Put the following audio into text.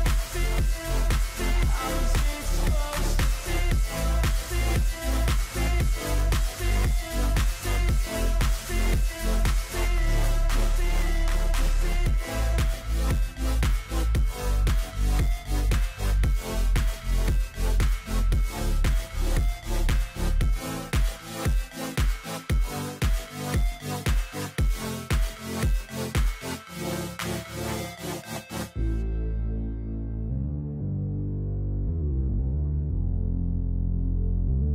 (no speech)